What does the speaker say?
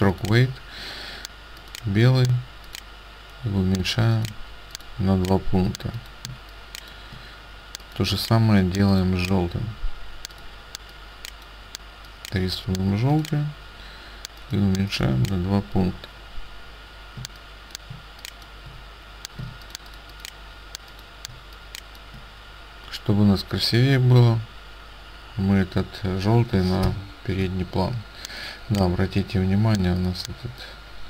stroke weight белый уменьшаем на 2 пункта. То же самое делаем с желтым. Рисуем желтый и уменьшаем на 2 пункта. Чтобы у нас красивее было, мы этот желтый на передний план. Да, обратите внимание, у нас этот